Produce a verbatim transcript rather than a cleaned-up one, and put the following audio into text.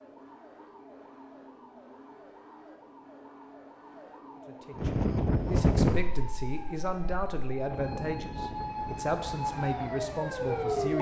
This expectancy is undoubtedly advantageous. Its absence may be responsible for serious